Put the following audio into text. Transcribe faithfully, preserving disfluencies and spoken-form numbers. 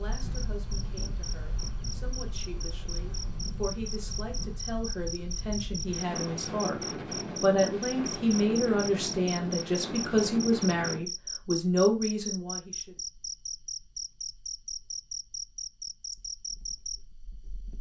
last her husband came to her, somewhat sheepishly, for he disliked to tell her the intention he had in his heart, but at length he made her understand that just because he was married was no reason why he should